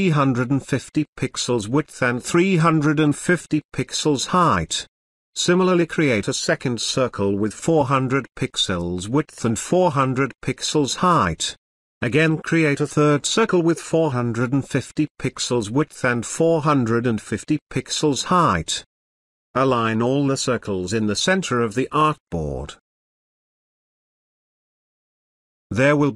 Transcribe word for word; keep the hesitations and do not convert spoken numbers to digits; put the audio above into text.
three hundred fifty pixels width and three hundred fifty pixels height. Similarly, create a second circle with four hundred pixels width and four hundred pixels height. Again, create a third circle with four hundred fifty pixels width and four hundred fifty pixels height. Align all the circles in the center of the artboard. There will